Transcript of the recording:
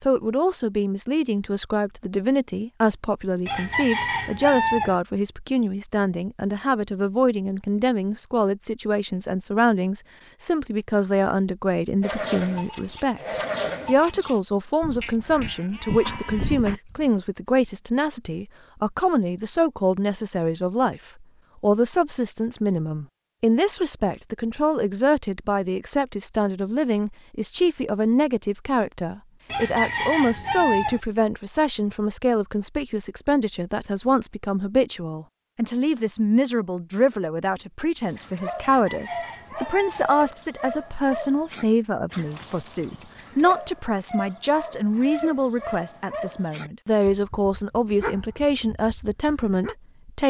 though it would also be misleading to ascribe to the divinity, as popularly conceived, a jealous regard for his pecuniary standing and a habit of avoiding and condemning squalid situations and surroundings simply because they are under grade in the pecuniary respect. The articles or forms of consumption to which the consumer clings with the greatest tenacity are commonly the so-called necessaries of life, or the subsistence minimum. In this respect, the control exerted by the accepted standard of living is chiefly of a negative character. It acts almost solely to prevent recession from a scale of conspicuous expenditure that has once become habitual. And to leave this miserable driveller without a pretence for his cowardice, the prince asks it as a personal favour of me, forsooth, not to press my just and reasonable request at this moment. There is, of course, an obvious implication as to the temperament,